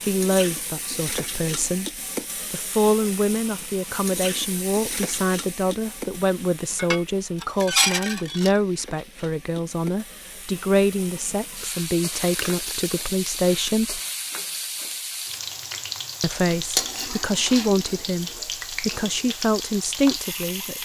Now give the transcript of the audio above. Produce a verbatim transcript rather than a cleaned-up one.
be loathe that sort of person. The fallen women off the accommodation walk beside the dodder that went with the soldiers and coarse men with no respect for a girl's honour, degrading the sex and being taken up to the police station. Her face, because she wanted him, because she felt instinctively that